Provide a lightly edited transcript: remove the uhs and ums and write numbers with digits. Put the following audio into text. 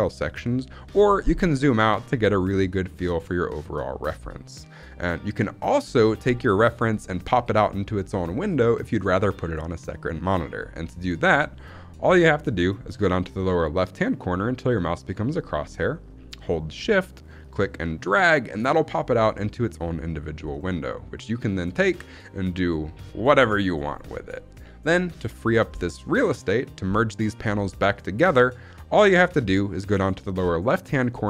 sections, or you can zoom out to get a really good feel for your overall reference. And you can also take your reference and pop it out into its own window if you'd rather put it on a second monitor. And to do that, all you have to do is go down to the lower left-hand corner until your mouse becomes a crosshair, hold Shift, click and drag, and that'll pop it out into its own individual window, which you can then take and do whatever you want with it. Then, to free up this real estate, to merge these panels back together, all you have to do is go down to the lower left-hand corner